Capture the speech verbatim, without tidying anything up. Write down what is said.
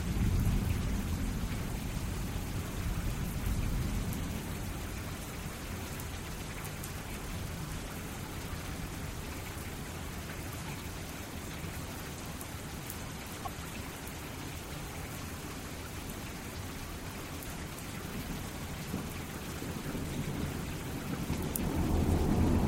(no speech)